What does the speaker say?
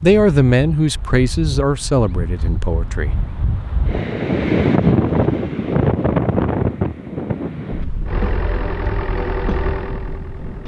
They are the men whose praises are celebrated in poetry.